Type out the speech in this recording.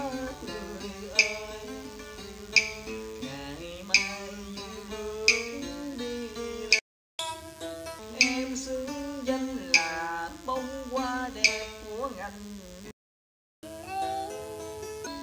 (no speech)